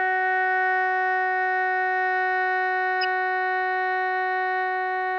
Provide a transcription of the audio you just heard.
(no speech)